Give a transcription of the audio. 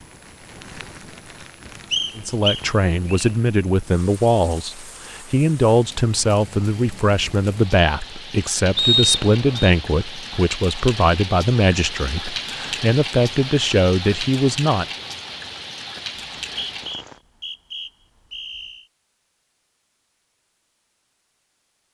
Select train was admitted within the walls. He indulged himself in the refreshment of the bath, accepted a splendid banquet, which was provided by the magistrate, and affected to show that he was not